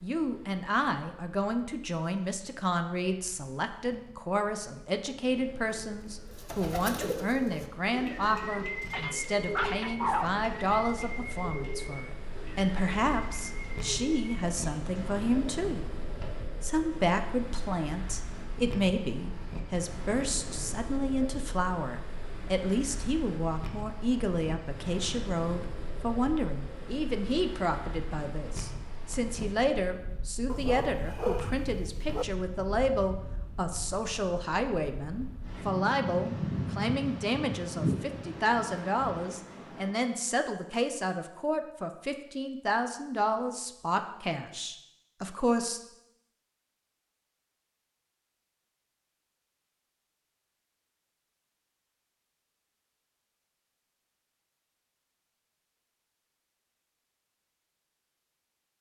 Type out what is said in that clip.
You and I are going to join Mr. Conread's selected chorus of educated persons who want to earn their grand opera instead of paying $5 a performance for it. And perhaps she has something for him too. Some backward plant, it may be, has burst suddenly into flower. At least he will walk more eagerly up Acacia Road for wondering. Even he profited by this, since he later sued the editor who printed his picture with the label "A Social Highwayman" for libel, claiming damages of $50,000, and then settled the case out of court for $15,000 spot cash. Of course,